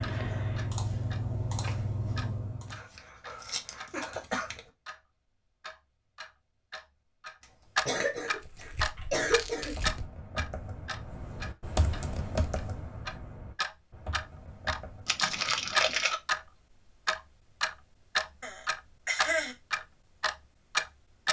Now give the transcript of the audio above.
(no speech)